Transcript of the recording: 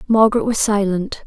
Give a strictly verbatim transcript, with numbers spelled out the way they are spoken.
Margaret was silent.